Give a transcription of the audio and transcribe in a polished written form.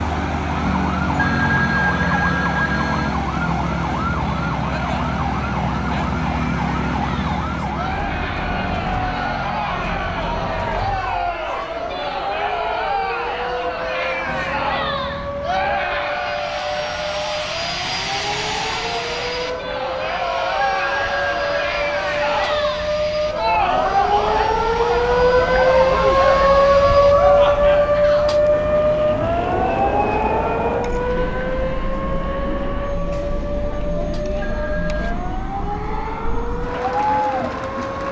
(no speech)